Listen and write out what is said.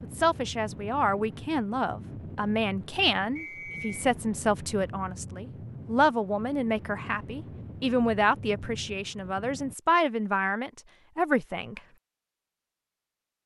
But selfish as we are, we can love. A man can, if he sets himself to it honestly, love a woman and make her happy, even without the appreciation of others, in spite of environment, everything.